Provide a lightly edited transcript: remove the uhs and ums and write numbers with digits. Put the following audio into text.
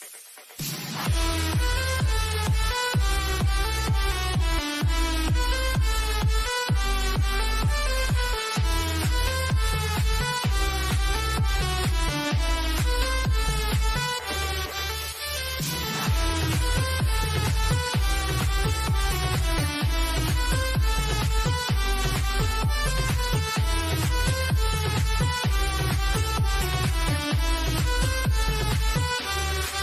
(no speech)